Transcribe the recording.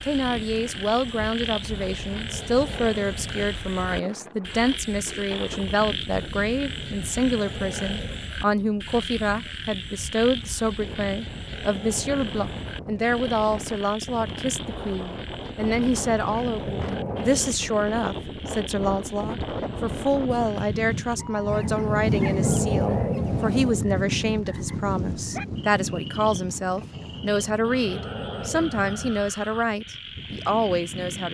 Thénardier's well-grounded observation still further obscured for Marius the dense mystery which enveloped that grave and singular person on whom Courfeyrac had bestowed the sobriquet of Monsieur Leblanc. And therewithal Sir Launcelot kissed the queen, and then he said all openly, "This is sure enough," said Sir Launcelot, "for full well I dare trust my lord's own writing and his seal, for he was never ashamed of his promise. That is what he calls himself, knows how to read. Sometimes he knows how to write. He always knows how to